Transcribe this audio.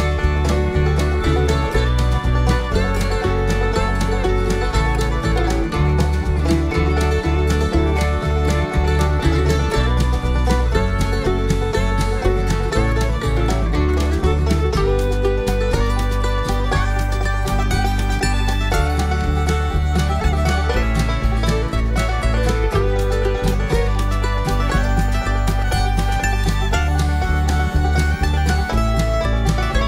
(no speech)